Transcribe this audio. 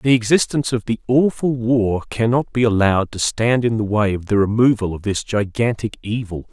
The existence of the awful war cannot be allowed to stand in the way of the removal of this gigantic evil.